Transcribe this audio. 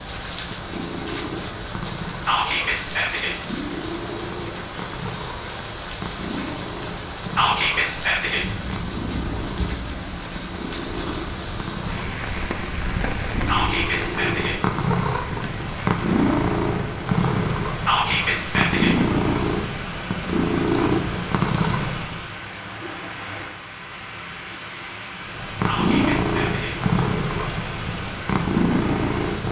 I'll keep it, messages. I'll keep it, messages. I'll keep it, messages. I'll keep it, messages.